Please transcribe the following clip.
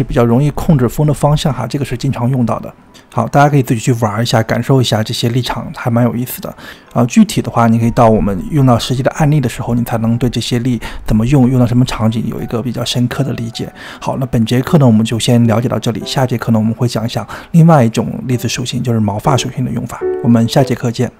比较容易控制风的方向哈，这个是经常用到的。好，大家可以自己去玩一下，感受一下这些立场，还蛮有意思的具体的话，你可以到我们用到实际的案例的时候，你才能对这些力怎么用到什么场景有一个比较深刻的理解。好，那本节课呢，我们就先了解到这里。下节课呢，我们会讲一下另外一种粒子属性，就是毛发属性的用法。我们下节课见。